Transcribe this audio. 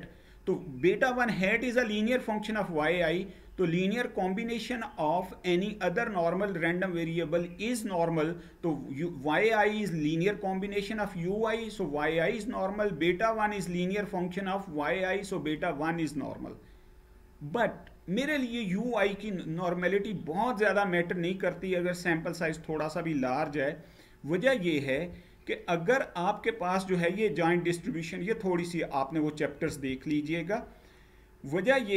तो बेटा 1 hat is a linear function of yi, तो linear combination of any other normal random variable is normal, तो yi is linear combination of ui, so yi is normal. बेटा 1 is linear function of yi, सो बेटा 1 is normal. But मेरे लिए ui की normality बहुत ज़्यादा matter नहीं करती अगर सैम्पल साइज थोड़ा सा भी लार्ज है. वजह ये है कि अगर आपके पास जो है ये जॉइंट डिस्ट्रीब्यूशन, ये थोड़ी सी आपने वो चैप्टर्स देख लीजिएगा. वजह ये